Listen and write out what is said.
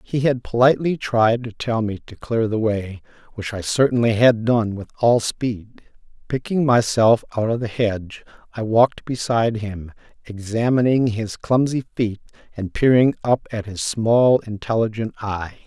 He had politely tried to tell me to clear the way, which I certainly had done with all speed. Picking myself out of the hedge, I walked beside him, examining his clumsy feet and peering up at his small, intelligent eye.